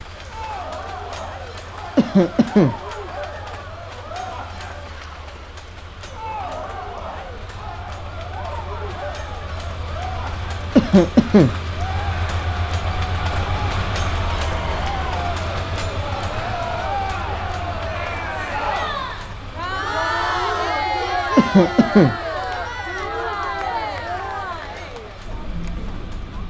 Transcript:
(no speech)